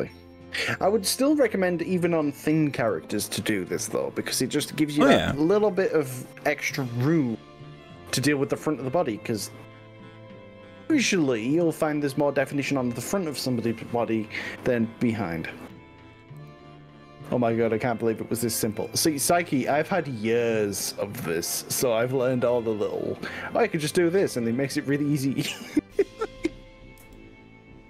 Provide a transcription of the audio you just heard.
I would still recommend even on thin characters to do this though, because it just gives you a little bit of extra room to deal with the front of the body, because usually you'll find there's more definition on the front of somebody's body than behind. Oh my god, I can't believe it was this simple. See, Psyche, I've had years of this, so I've learned all the little... I could just do this, and it makes it really easy.